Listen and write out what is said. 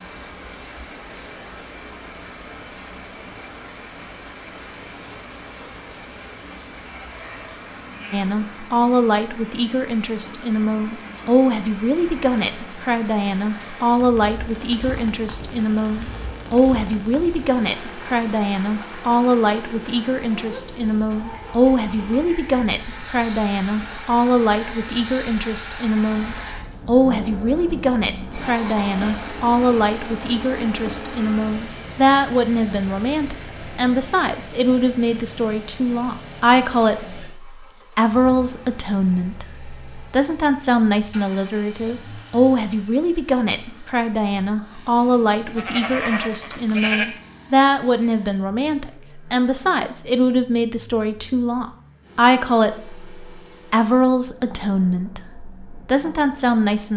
Diana, all alight with eager interest in a moment. "Oh, have you really begun it?" cried Diana, all alight with eager interest in a moment. "Oh, have you really begun it?" cried Diana, all alight with eager interest in a moment. "Oh, have you really begun it?" cried Diana, all alight with eager interest in a moment. "Oh, have you really begun it?" cried Diana, all alight with eager interest in a moment. That wouldn't have been romantic, and besides, it would have made the story too long. I call it Averil's Atonement. Doesn't that sound nice and alliterative? "Oh, have you really begun it?" cried Diana, all alight with eager interest in a moment. That wouldn't have been romantic, and besides, it would have made the story too long. I call it Averil's Atonement. Doesn't that sound nice and